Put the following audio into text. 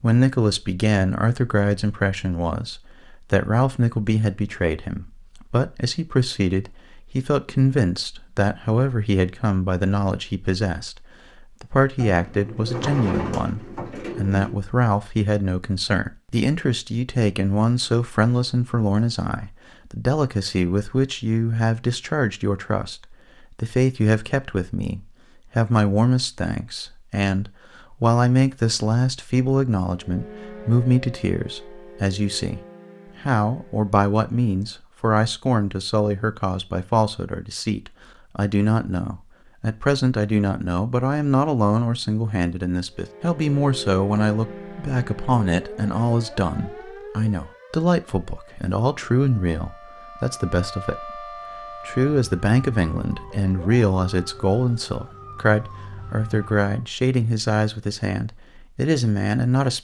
When Nicholas began, Arthur Gride's impression was that Ralph Nickleby had betrayed him, but as he proceeded, he felt convinced that, however he had come by the knowledge he possessed, the part he acted was a genuine one, and that with Ralph he had no concern. The interest you take in one so friendless and forlorn as I, the delicacy with which you have discharged your trust, the faith you have kept with me, have my warmest thanks, and, while I make this last feeble acknowledgment, move me to tears, as you see. How, or by what means, for I scorn to sully her cause by falsehood or deceit, I do not know. At present I do not know, but I am not alone or single-handed in this business. I'll be more so when I look back upon it and all is done. I know. Delightful book, and all true and real. That's the best of it. True as the Bank of England, and real as its gold and silver, cried Arthur Gride, shading his eyes with his hand. It is a man, and not a